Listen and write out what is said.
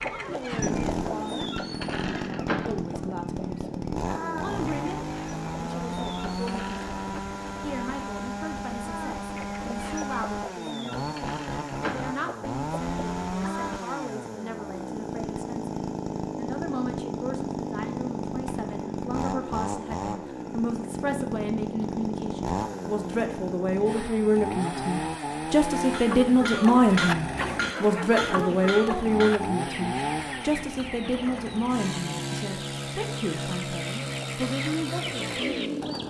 Way of making the communication. It was dreadful the way all the three were looking at him, just as if they did not admire him. It was dreadful the way all the three were looking at him, just as if they did not admire him. He said, "Thank you, Grandfather, for giving me that."